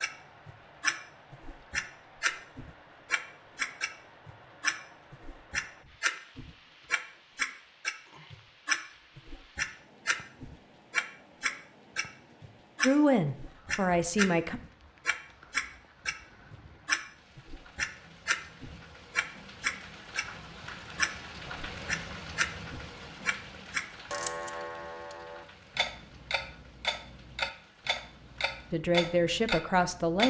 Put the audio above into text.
Who in? For I see my... to drag their ship across the lake.